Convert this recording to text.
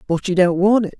but you don't want it.